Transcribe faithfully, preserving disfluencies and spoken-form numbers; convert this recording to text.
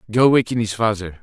Go Wikinis Fazer.